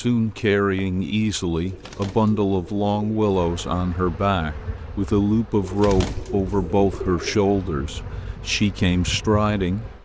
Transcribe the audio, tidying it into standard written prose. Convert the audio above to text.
soon carrying easily a bundle of long willows on her back, with a loop of rope over both her shoulders. She came striding